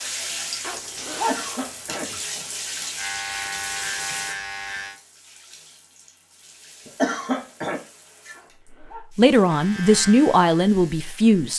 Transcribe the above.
Later on, this new island will be fused